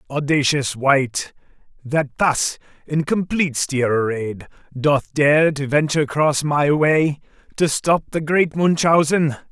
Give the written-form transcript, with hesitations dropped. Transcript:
audacious wight, that thus, in complete steer-arrayed, doth dare to venture across my way, to stop the great Munchausen?